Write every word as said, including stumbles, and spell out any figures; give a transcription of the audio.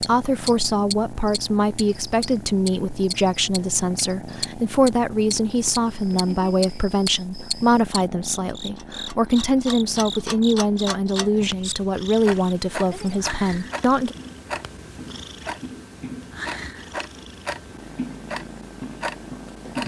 Author foresaw what parts might be expected to meet with the objection of the censor, and for that reason he softened them by way of prevention, modified them slightly, or contented himself with innuendo and allusion to what really wanted to flow from his pen. Not